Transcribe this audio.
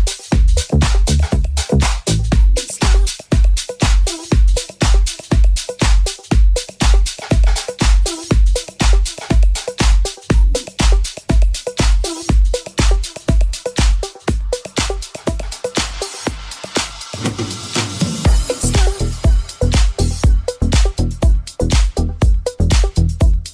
(no speech)